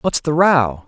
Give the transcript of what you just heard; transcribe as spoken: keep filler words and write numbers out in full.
What's the row?